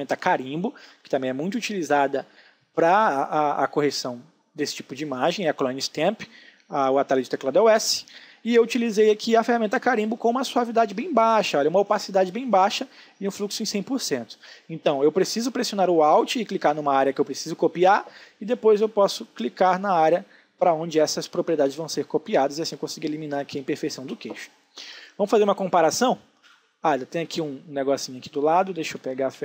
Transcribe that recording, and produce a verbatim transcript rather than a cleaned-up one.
ferramenta carimbo, que também é muito utilizada para a, a correção desse tipo de imagem, é a Clone Stamp, a, o atalho de teclado é o S. E eu utilizei aqui a ferramenta carimbo com uma suavidade bem baixa, olha, uma opacidade bem baixa e um fluxo em cem por cento. Então, eu preciso pressionar o Alt e clicar numa área que eu preciso copiar, e depois eu posso clicar na área para onde essas propriedades vão ser copiadas, e assim eu consigo eliminar aqui a imperfeição do queixo. Vamos fazer uma comparação? Ah, tem aqui um negocinho aqui do lado, deixa eu pegar a